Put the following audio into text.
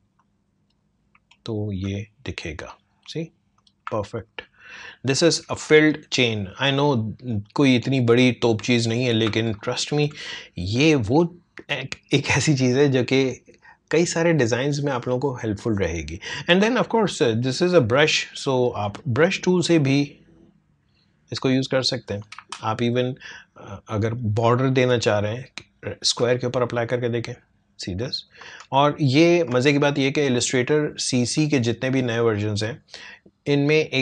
तो ये दिखेगा। सी perfect, this is a field chain. I know कोई इतनी बड़ी तोप चीज़ नहीं है, लेकिन ट्रस्ट मी ये वो एक ऐसी चीज़ है जो कि कई सारे डिज़ाइंस में आप लोगों को हेल्पफुल रहेगी। And then of course this is a brush, सो आप ब्रश टूल से भी इसको यूज़ कर सकते हैं। आप इवन अगर बॉर्डर देना चाह रहे हैं स्क्वायर के ऊपर अप्लाई करके देखें, सी दिस। और ये मज़े की बात ये कि इलस्ट्रेटर CC के जितने भी नए वर्जन्स हैं इनमें